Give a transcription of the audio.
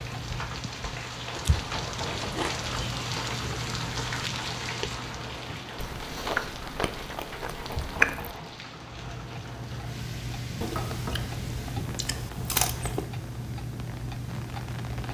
(no speech)